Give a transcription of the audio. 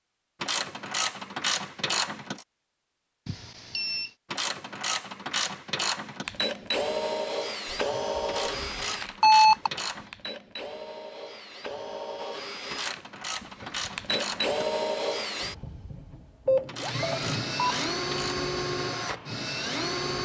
(no speech)